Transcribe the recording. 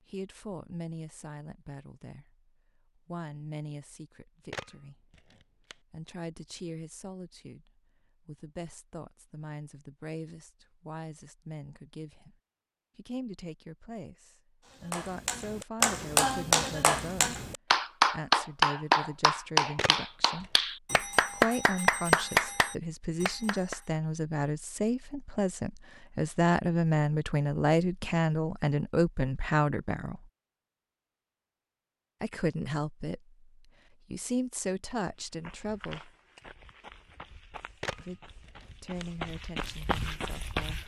He had fought many a silent battle there, won many a secret victory, and tried to cheer his solitude with the best thoughts the minds of the bravest, wisest men could give him. He came to take your place, and we got so fond of her we could not let her go, answered David with a gesture of introduction, quite unconscious that his position just then was about as safe and pleasant as that of a man between a lighted candle and an open powder barrel. I couldn't help it. You seemed so touched and troubled. Turning her attention from himself there.